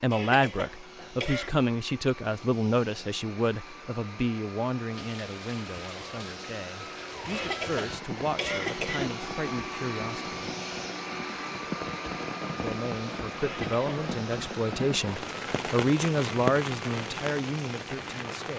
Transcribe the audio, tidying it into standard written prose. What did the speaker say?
Emma Ladbruk, of whose coming she took as little notice as she would of a bee wandering in at a window on a summer's day, used at first to watch her with a kind of frightened curiosity. Domain for quick development and exploitation, a region as large as the entire Union of 13 states.